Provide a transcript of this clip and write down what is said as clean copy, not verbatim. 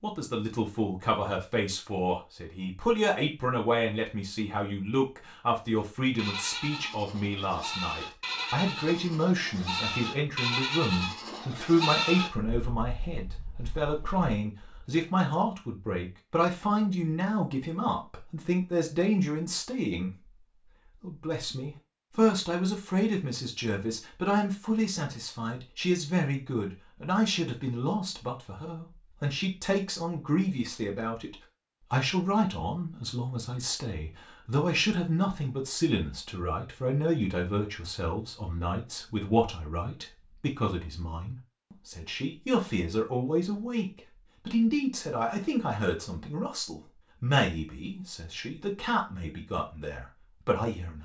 "What does the little fool cover her face for?" said he. "Pull your apron away and let me see how you look after your freedom of speech of me last night." I had great emotions at his entering the room, and threw my apron over my head, and fell a-crying, as if my heart would break. "But I find you now give him up, and think there's danger in staying." Bless me! First I was afraid of Mrs. Jervis, but I am fully satisfied. She is very good, and I should have been lost but for her. And she takes on grievously about it. I shall write on as long as I stay, though I should have nothing but silliness to write, for I know you divert yourselves on nights with what I write, because it is mine. Said she, "Your fears are always awake." "But indeed," said I think I heard something rustle." "Maybe," says she, "the cat may be gotten there, but I hear nothing."